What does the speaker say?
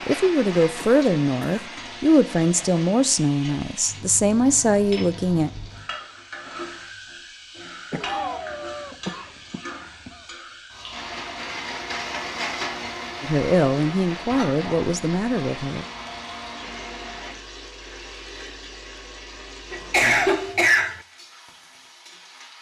If you were to go further north, you would find still more snow and ice, the same I saw you looking at. Her ill, and he inquired what was the matter with her.